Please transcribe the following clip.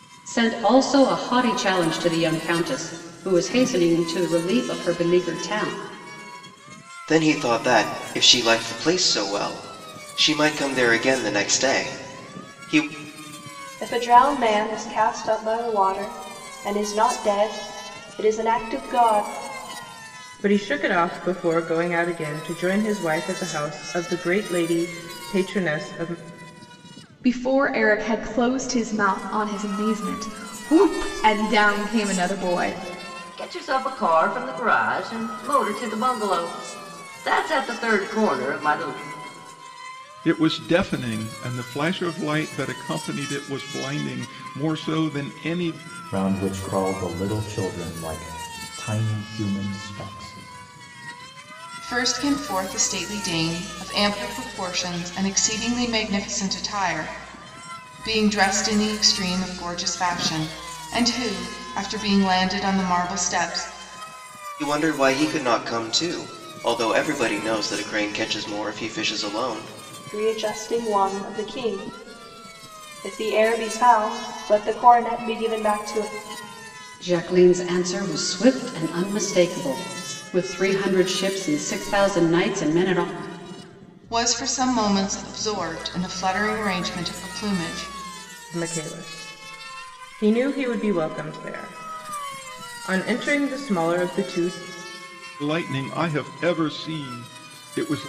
sent also a haughty challenge to the young countess, who was hastening to the relief of her beleaguered town. Then he thought that, if she liked the place so well, she might come there again the next day. If a drowned man is cast up by the water, and is not dead, it is an act of God. But he shook it off before going out again to join his wife at the house of the great lady, patroness of... Before Eric had closed his mouth on his amazement, whoop, and down came another boy. Get yourself a car from the garage and motor to the bungalow. That's at the third corner of my little... It was deafening, and the flash of light that accompanied it was blinding, more so than any... round which crawled the little children like tiny human specks. First came forth the stately dame, of ample proportions and exceedingly magnificent attire, being dressed in the extreme of gorgeous fashion, and who, after being landed on the marble steps... He wondered why he could not come too, although everybody knows that a crane catches more if he fishes alone. Readjusting one of the king. If the heir be found, let the coronet be given back to him. Jacqueline's answer was swift and unmistakable. With 300 ships and 6,000 knights and men-at-arms, was for some moments absorbed in the fluttering arrangement of her plumage. Michaelis. He knew he would be welcomed there. On entering the smaller of the two lightning I have ever seen, it was